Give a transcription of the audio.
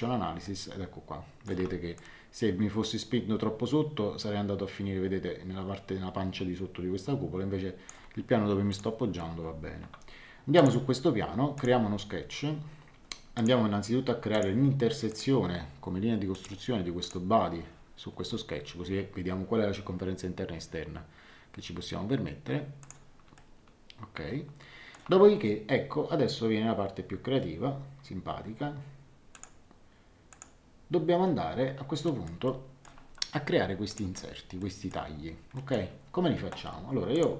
l'analysis ed ecco qua, vedete che se mi fossi spinto troppo sotto sarei andato a finire, vedete, nella parte della pancia di sotto di questa cupola, invece il piano dove mi sto appoggiando va bene. Andiamo su questo piano, creiamo uno sketch, andiamo innanzitutto a creare l'intersezione come linea di costruzione di questo body su questo sketch, così vediamo qual è la circonferenza interna e esterna che ci possiamo permettere. Ok, dopodiché ecco adesso viene la parte più creativa, simpatica. Dobbiamo andare a questo punto a creare questi inserti, questi tagli. Ok, come li facciamo? Allora io